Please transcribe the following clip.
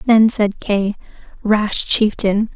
Then said Kay, "Rash chieftain,